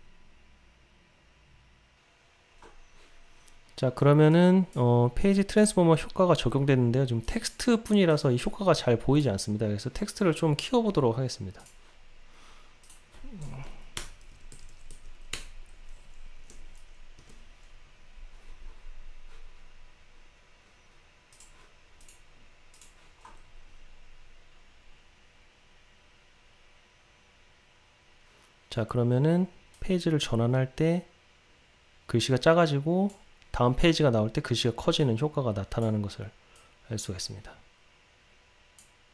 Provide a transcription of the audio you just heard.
자, 그러면은 페이지 트랜스포머 효과가 적용됐는데요. 지금 텍스트 뿐이라서 이 효과가 잘 보이지 않습니다. 그래서 텍스트를 좀 키워보도록 하겠습니다. 자, 그러면은 페이지를 전환할 때 글씨가 작아지고 다음 페이지가 나올 때 글씨가 커지는 효과가 나타나는 것을 알 수가 있습니다.